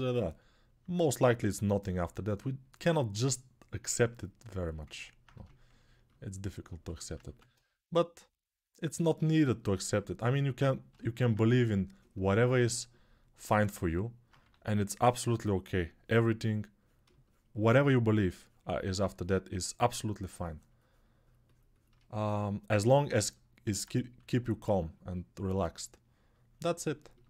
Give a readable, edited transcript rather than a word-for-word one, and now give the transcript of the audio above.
Most likely it's nothing after that. We cannot just accept it very much. No. It's difficult to accept it. But it's not needed to accept it. I mean, you can believe in whatever is fine for you, and it's absolutely okay. Everything, whatever you believe is after that is absolutely fine. As long as it keep you calm and relaxed. That's it.